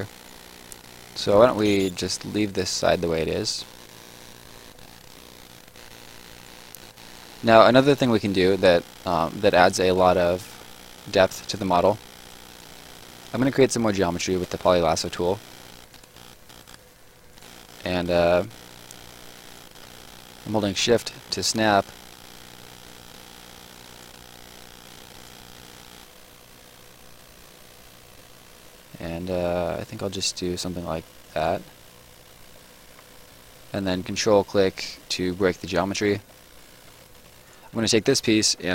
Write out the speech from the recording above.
So why don't we just leave this side the way it is. Now another thing we can do that that adds a lot of depth to the model, I'm going to create some more geometry with the Polylasso tool. And I'm holding Shift to snap. And I think I'll just do something like that. And then Control-click to break the geometry. I'm going to take this piece and